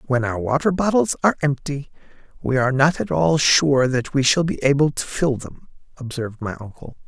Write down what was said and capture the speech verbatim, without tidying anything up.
When our water bottles are empty, we are not at all sure that we shall be able to fill them, observed my uncle.